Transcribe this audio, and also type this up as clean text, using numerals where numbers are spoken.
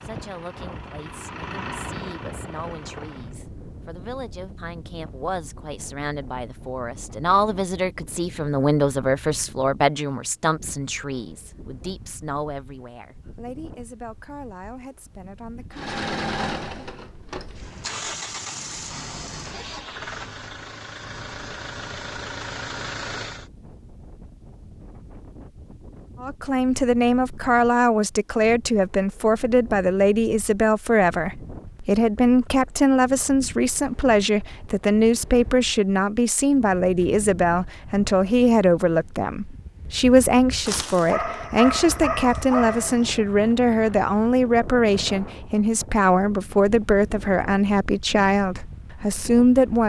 Such a looking place. I couldn't see but snow and trees. For the village of Pine Camp was quite surrounded by the forest, and all the visitor could see from the windows of her first-floor bedroom were stumps and trees, with deep snow everywhere. Lady Isabel Carlyle had spent it on the carpet. All claim to the name of Carlyle was declared to have been forfeited by the Lady Isabel forever. It had been Captain Levison's recent pleasure that the newspapers should not be seen by Lady Isabel until he had overlooked them. She was anxious for it, anxious that Captain Levison should render her the only reparation in his power before the birth of her unhappy child. Assumed at once